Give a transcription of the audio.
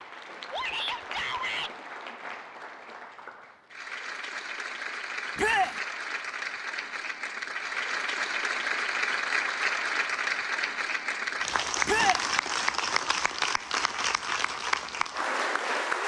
What are you doing?